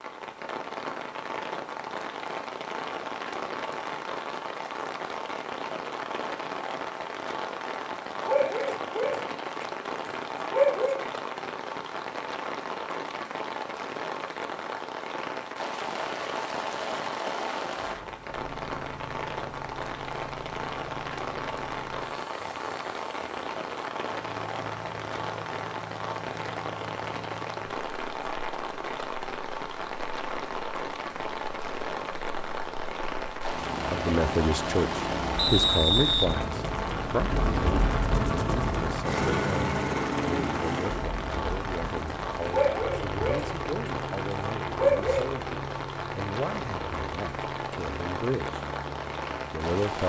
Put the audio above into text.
The Methodist Church. His calm replies, and what had been left, Camden Bridge. The little